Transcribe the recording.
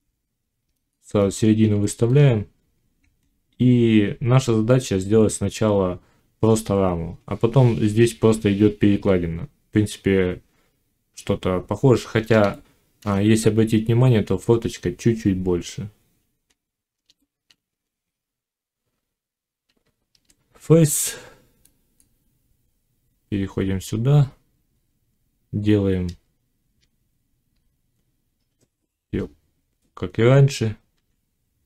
середину выставляем. И наша задача сделать сначала просто раму, а потом здесь просто идет перекладина. В принципе, что-то похоже, хотя, если обратить внимание, то форточка чуть-чуть больше. Face. Переходим сюда. Делаем все как и раньше.